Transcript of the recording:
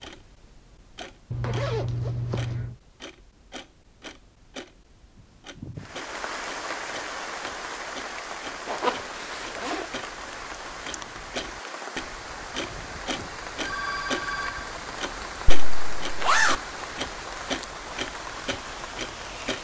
(no speech)